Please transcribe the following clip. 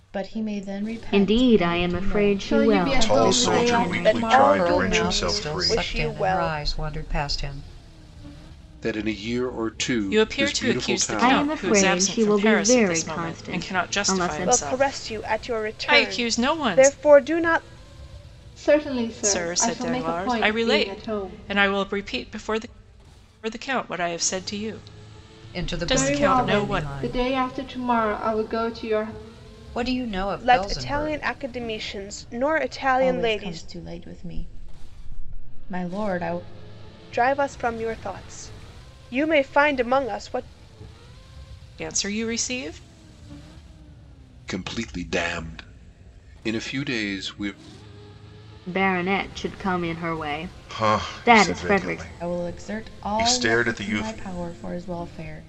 But he may then repent. Indeed, I am afraid she will. The tall soldier weakly tried to wrench himself free. Wish you well. Her eyes wandered past him. That in a year or two, you appear to accuse the Count, who is absent from Paris at this moment, and cannot justify himself. Will caress you at your return. I accuse no one. Therefore do not... Certainly, sir, said Danglars, I relate, and I will repeat before the Count what I have said to you. Does the Count know what? The day after tomorrow I will go to your... What do you know of Let Felsenburgh? Italian academicians, nor Italian ladies... comes too late with me. My lord, I will... Drive us from your thoughts. You may find among us what... Answer you receive? Completely damned. In a few days we... Baronet should come in her way. That is Frederick. I will exert all my power for his welfare.